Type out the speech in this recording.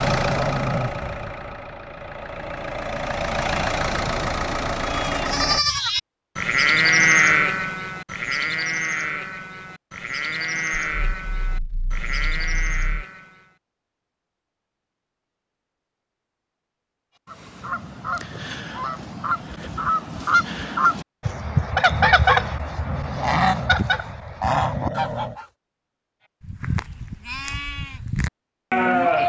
(no speech)